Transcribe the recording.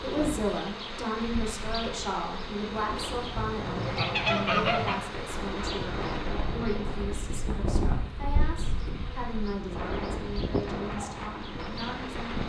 It was Zillah, donning her scarlet shawl with a black silk bonnet on her head and a yellow basket swung to her back. "Were you pleased to see her struck?" I asked, having my desires in the urging this talk, not exactly